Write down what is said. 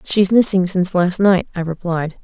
"She's missing since last night," I replied.